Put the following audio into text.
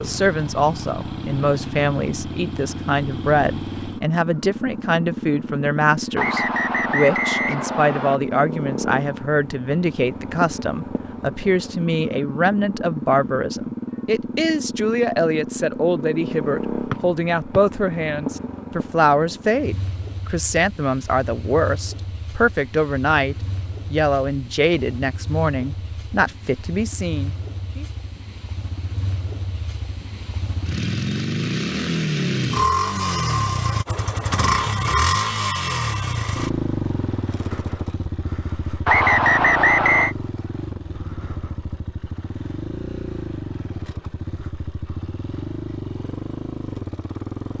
Servants also, in most families, eat this kind of bread, and have a different kind of food from their masters, which, in spite of all the arguments I have heard to vindicate the custom, appears to me a remnant of barbarism." "It is Julia Eliot," said old Lady Hibbard, holding out both her hands. "For flowers fade. Chrysanthemums are the worst. Perfect overnight, yellow and jaded next morning, not fit to be seen."